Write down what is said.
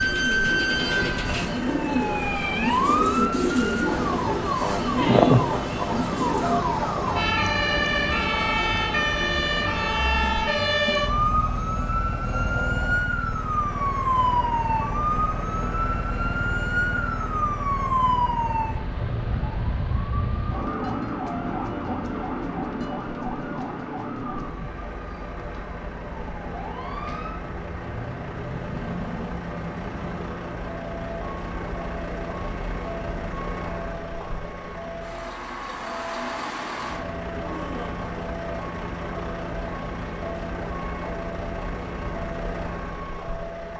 (no speech)